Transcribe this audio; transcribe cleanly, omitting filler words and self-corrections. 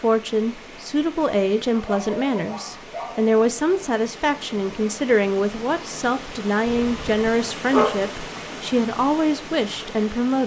fortune, suitable age, and pleasant manners, and there was some satisfaction in considering with what self-denying, generous friendship she had always wished and promoted